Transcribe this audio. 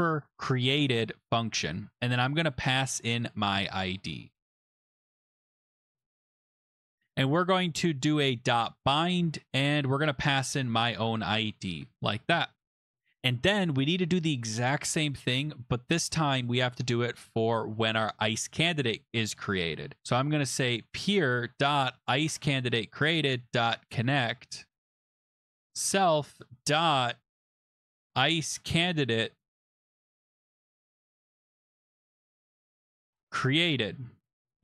created function, and then I'm going to pass in my ID. And we're going to do a .bind, and we're going to pass in my own ID like that. And then we need to do the exact same thing, but this time we have to do it for when our ICE candidate is created. So I'm going to say peer.IceCandidateCreated.connect self.IceCandidate created.